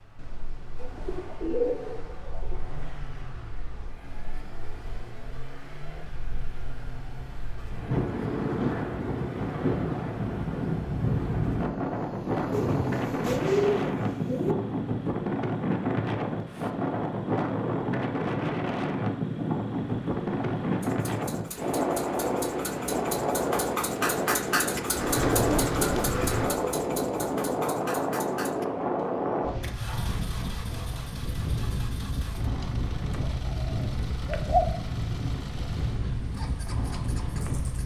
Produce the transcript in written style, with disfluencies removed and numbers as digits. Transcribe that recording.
(no speech)